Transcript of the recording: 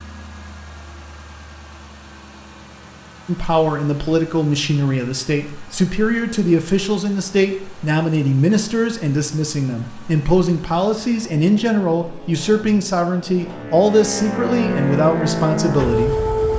Power in the political machinery of the state, superior to the officials in the state, nominating ministers and dismissing them, imposing policies and in general, usurping sovereignty, all this secretly and without responsibility.